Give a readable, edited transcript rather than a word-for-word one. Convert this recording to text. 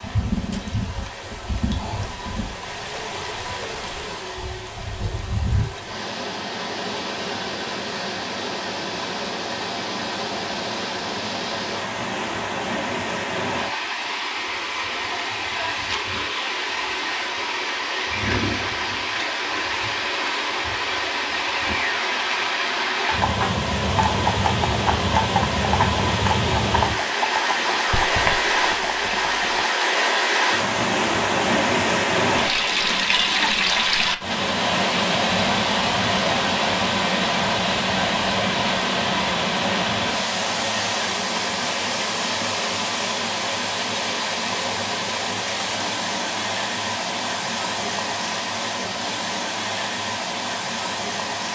(no speech)